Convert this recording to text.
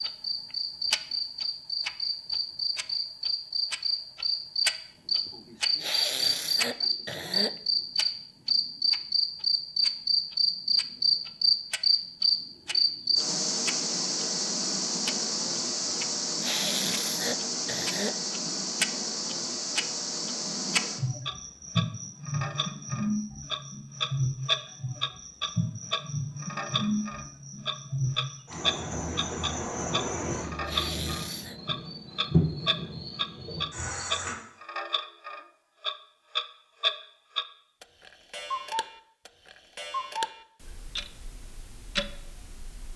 (no speech)